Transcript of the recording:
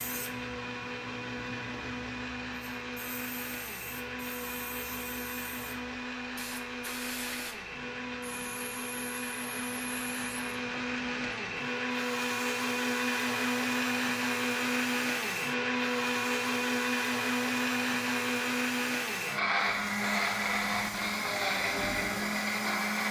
(no speech)